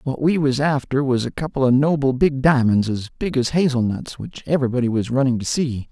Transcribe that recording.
What we was after was a couple of noble big diamonds as big as hazelnuts, which everybody was running to see.